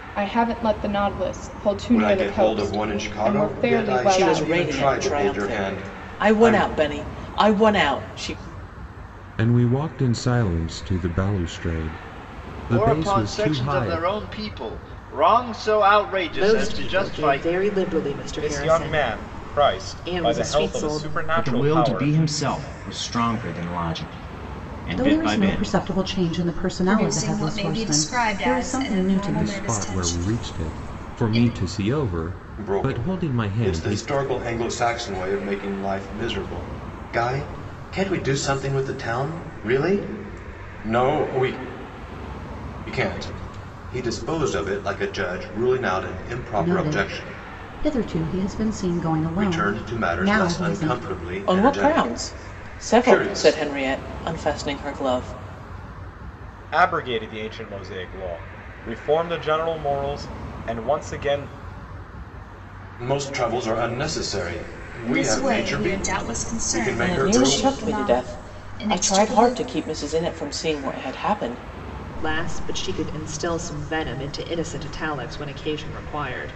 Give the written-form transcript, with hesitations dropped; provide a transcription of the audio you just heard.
I haven't let the Nautilus pull too near the coast. When I get hold of one in Chicago, then she was radiant and triumphant. I won out, Benny. I won out. And we walked in silence to the balustrade. The base was too high. Of their own people, wrong so outrageous as to justify very liberally, Mr. Harrison. This young man, Christ, by the help of a supernatural power. The will to be himself was stronger than logic. And though there was no perceptible change in the personality of the Headless Horseman, there was something new to me. The spot where we reached it, for me to see over, but holding my hand. It's the historical Anglo-Saxon way of making life miserable. Guy, can't we do something with the town? Really? No, we can't. He disposed of it like a judge ruling out an improper objection. Hitherto he has been seen going alone. Returned to matters less uncomfortably. On what grounds? Several, said Henriette, unfastening her glove. Abrogated the ancient Mosaic law, reformed the general morals, and once again... Most troubles are unnecessary. We have nature beaten. We can make her go. It nearly shocked me to death. I tried hard to keep Mrs. Innet from seeing what had happened. But she could instill some venom into innocent italics when occasion required.